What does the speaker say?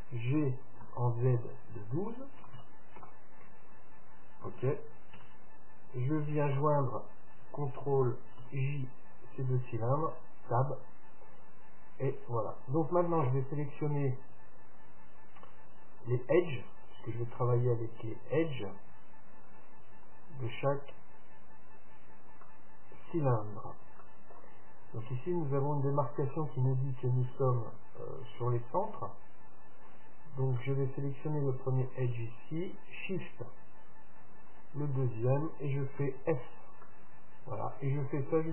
G en Z de 12. OK. Je viens joindre CTRL J, ces deux cylindres, Tab. Et voilà. Donc maintenant, je vais sélectionner les edges, puisque je vais travailler avec les edges de chaque cylindre. Donc ici, nous avons une démarcation qui nous dit que nous sommes sur les centres. Donc je vais sélectionner le premier edge ici, Shift, le deuxième, et je fais F. Voilà, et je fais ça